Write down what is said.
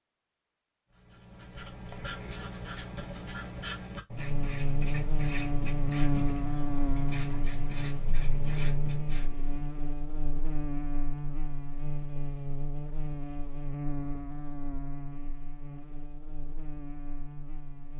(no speech)